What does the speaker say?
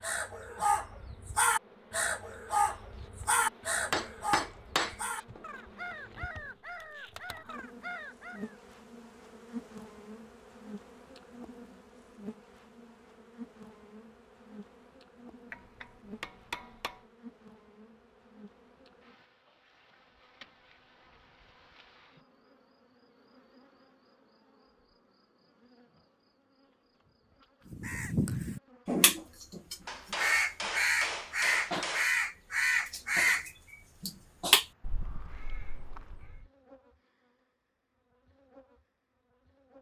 (no speech)